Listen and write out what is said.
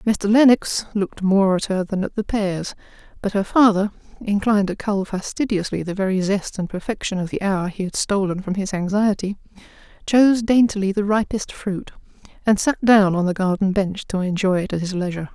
Mr. Lennox looked more at her than at the pears, but her father, inclined to cull fastidiously the very zest and perfection of the hour he had stolen from his anxiety, chose daintily the ripest fruit, and sat down on the garden bench to enjoy it at his leisure.